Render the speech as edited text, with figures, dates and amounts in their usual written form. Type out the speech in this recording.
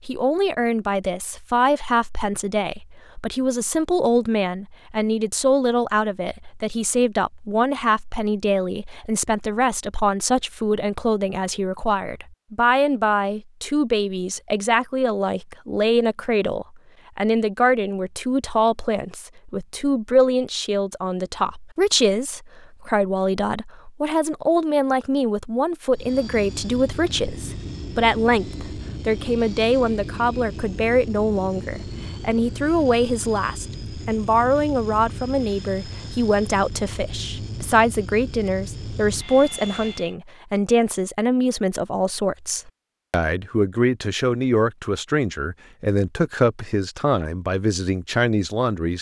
He only earned by this 5 halfpence a day, but he was a simple old man, and needed so little out of it that he saved up 1 halfpenny daily and spent the rest upon such food and clothing as he required. By and by, 2 babies, exactly alike, lay in a cradle, and in the garden were 2 tall plants, with 2 brilliant shields on the top. "Riches?" cried Wali Dad. "What has an old man like me with 1 foot in the grave to do with riches?" But at length, there came a day when the cobbler could bear it no longer, and he threw away his last, and borrowing a rod from a neighbor, he went out to fish. Besides the great dinners, there were sports and hunting, and dances and amusements of all sorts. Guide who agreed to show New York to a stranger and then took up his time by visiting Chinese laundries